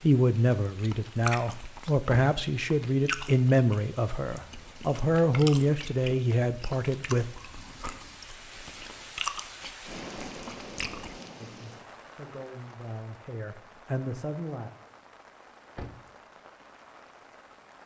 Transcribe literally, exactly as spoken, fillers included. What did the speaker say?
He would never read it now, or perhaps he should read it in memory of her, of her whom yesterday he had parted with her golden brown hair and the sudden laugh